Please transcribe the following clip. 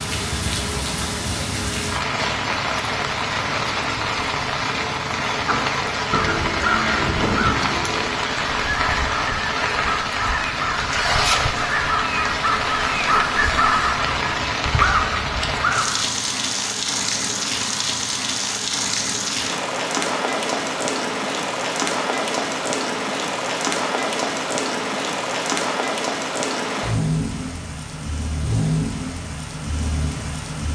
(no speech)